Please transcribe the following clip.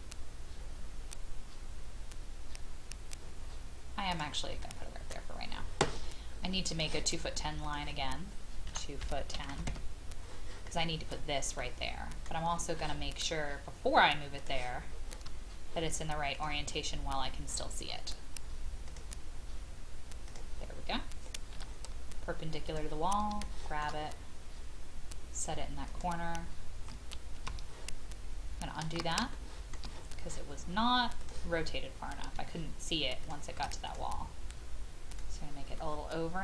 I am actually going to put it right there for right now. I need to make a 2'10" line again, 2'10", because I need to put this right there. But I'm also going to make sure before I move it there that it's in the right orientation while I can still see it. There we go. Perpendicular to the wall, grab it, set it in that corner. I'm going to undo that because it was not rotated far enough. I couldn't see it once it got to that wall. So I'm going to make it a little over